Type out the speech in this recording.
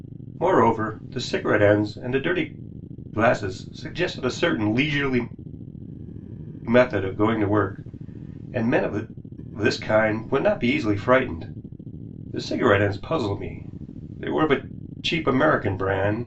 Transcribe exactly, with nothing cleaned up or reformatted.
Moreover, the cigarette ends and the dirty glasses suggested a certain leisurely method of going to work, and men of this kind would not be easily frightened. The cigarette ends puzzled me. They were of a cheap American brand.